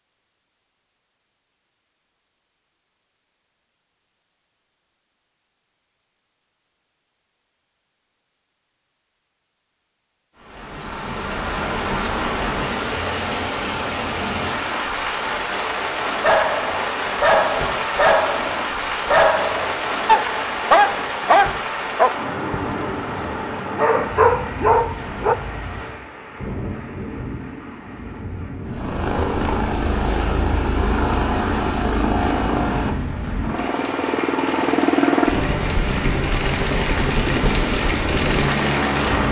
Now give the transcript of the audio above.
(no speech)